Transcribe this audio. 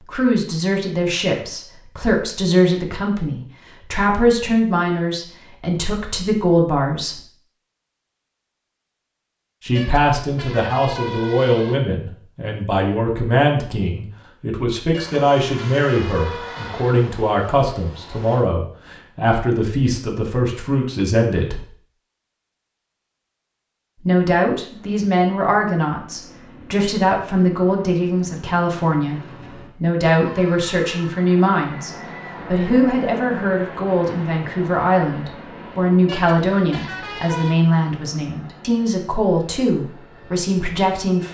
Crews deserted their ships, clerks deserted the company, trappers turned miners and took to the gold bars. She passed into the house of the royal women, and by your command, king, it was fixed that I should marry her, according to our customs, tomorrow, after the feast of the first fruits is ended. No doubt these men were Argonauts, drifted up from the gold diggings of California. No doubt they were searching for new mines. But who had ever heard of gold in Vancouver Island, or in New Caledonia, as the mainland was named? Seams of coal, too, were seen projecting